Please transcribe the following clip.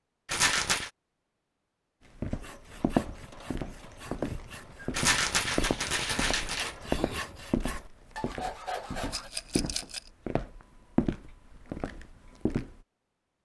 (no speech)